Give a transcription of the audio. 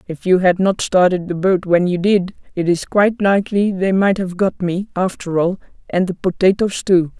If you had not started the boat when you did, it is quite likely they might have got me, after all, and the potatoes too.